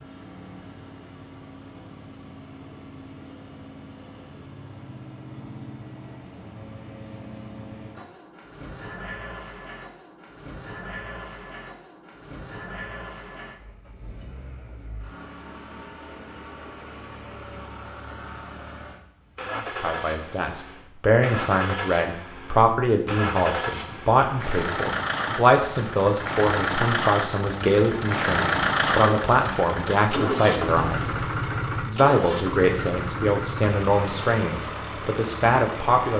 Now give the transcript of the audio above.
Occupied by his desk, bearing a sign which read, "Property of Dean Hollister, bought and paid for." Blythe St. Philip's bore her 25 summers gaily from the train, but on the platform a ghastly sight met her eyes. It's valuable to a great saint to be able to stand enormous strains, but this fad of popular